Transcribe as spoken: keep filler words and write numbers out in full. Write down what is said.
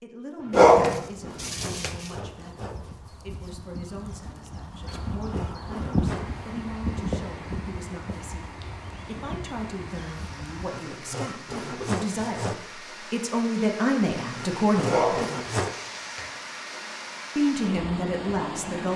It little knew that isn't so much better. It was for his own satisfaction, more than for others, but he wanted to show he was not deceived. If I try to learn from you what you expect, or desire, it's only that I may act accordingly. It seemed to him that at last the